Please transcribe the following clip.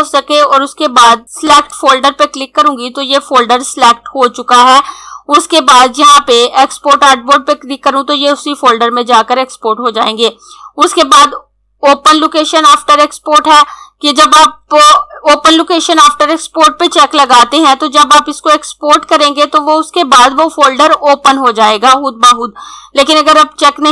हो सके और उसके बाद सिलेक्ट फोल्डर पे क्लिक करूंगी तो ये फोल्डर सिलेक्ट हो चुका है। उसके बाद यहाँ पे एक्सपोर्ट आर्टबोर्ड पे क्लिक करूं तो ये उसी फोल्डर में जाकर एक्सपोर्ट हो जाएंगे। उसके बाद ओपन लोकेशन आफ्टर एक्सपोर्ट है कि जब आप ओपन लोकेशन आफ्टर एक्सपोर्ट पे चेक लगाते हैं तो जब आप इसको एक्सपोर्ट करेंगे तो वो उसके बाद वो फोल्डर ओपन हो जाएगा खुद ब खुद। लेकिन अगर आप चेक नहीं